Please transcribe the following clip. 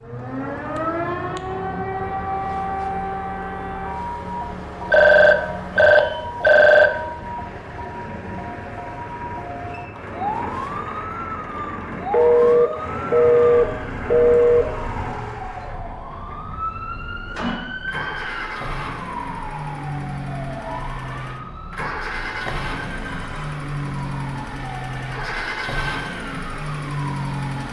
(no speech)